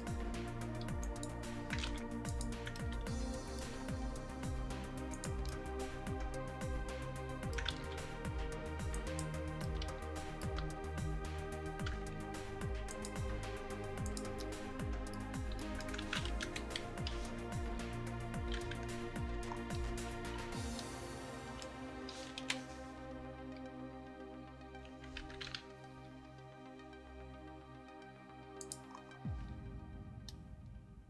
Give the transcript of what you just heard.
(no speech)